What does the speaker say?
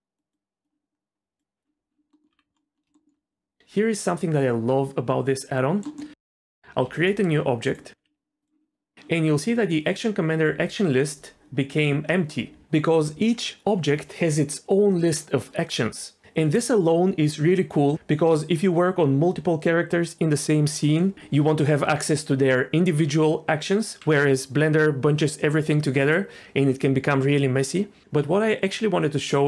Here is something that I love about this add-on. I'll create a new object, and you'll see that the Action Commander action list became empty because each object has its own list of actions. And this alone is really cool because if you work on multiple characters in the same scene, you want to have access to their individual actions, whereas Blender bunches everything together and it can become really messy. But what I actually wanted to show